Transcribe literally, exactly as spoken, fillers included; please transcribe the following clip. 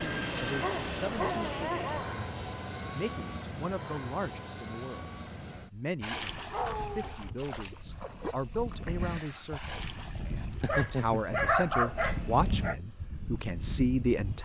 It is seventeen feet, making it one of the largest in the world. Many fifty buildings are built around a circle, and the tower at the center, watchmen who can see the entire